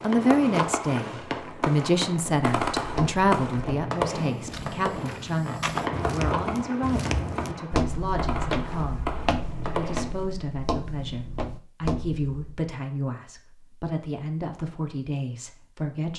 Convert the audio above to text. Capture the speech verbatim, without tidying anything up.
On the very next day, the magician set out and traveled with the utmost haste to the capital of China, where on his arrival he took up his lodgings in a khan, to be disposed of at your pleasure. I give you the time you ask, but at the end of the forty days, forget